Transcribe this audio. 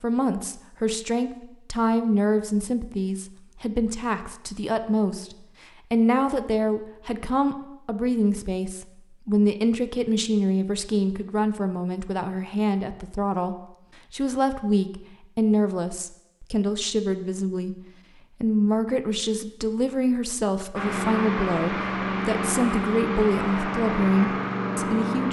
For months, her strength, time, nerves, and sympathies had been taxed to the utmost, and now that there had come a breathing space, when the intricate machinery of her scheme could run for a moment without her hand at the throttle, she was left weak and nerveless. Kendall shivered visibly, and Margaret was just delivering herself of a final blow that sent the great bullet off blubbering in a huge